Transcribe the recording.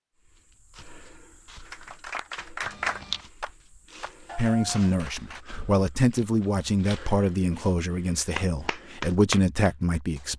Preparing some nourishment, while attentively watching that part of the enclosure against the hill at which an attack might be expected.